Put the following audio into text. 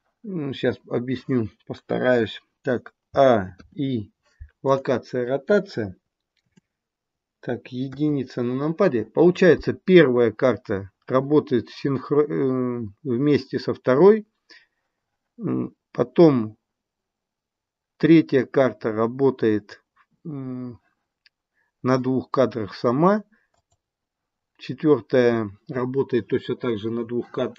Сейчас объясню, постараюсь. Так, А, И, локация, ротация. Так, единица на нампаде. Получается, первая карта работает вместе со второй. Потом третья карта работает на двух кадрах сама. Четвертая работает точно так же на двух кадрах.